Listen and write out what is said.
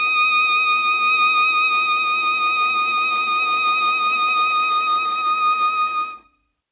(no speech)